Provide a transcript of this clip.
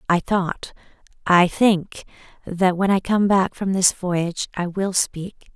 I think that when I come back from this voyage I will speak,